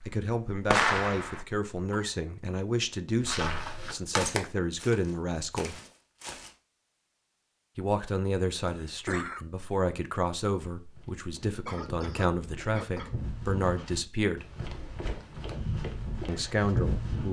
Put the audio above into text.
I could help him back to life with careful nursing, and I wish to do so, since I think there is good in the rascal. He walked on the other side of the street, and before I could cross over, which was difficult on account of the traffic, Bernard disappeared. A scoundrel who